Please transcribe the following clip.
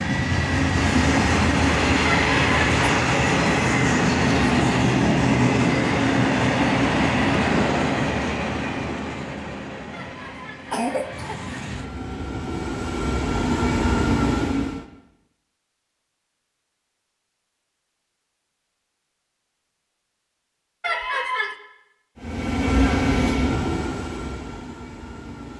(no speech)